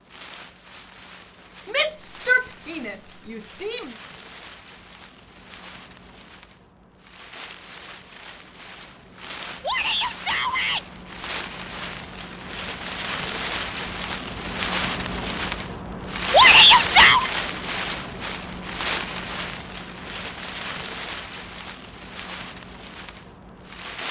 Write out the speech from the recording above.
Mr. Penis, you seem... What are you doing? What are you doing?